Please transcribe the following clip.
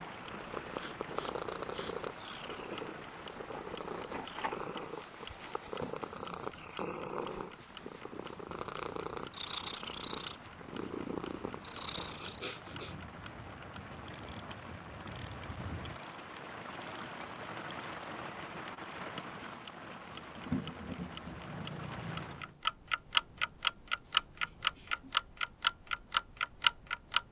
(no speech)